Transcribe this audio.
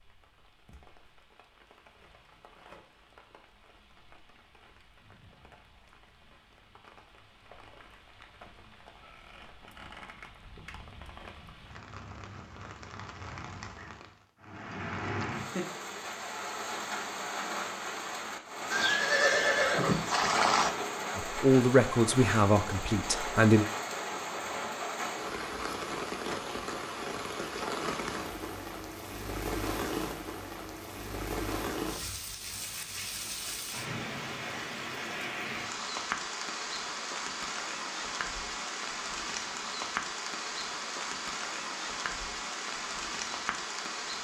All the records we have are complete and in...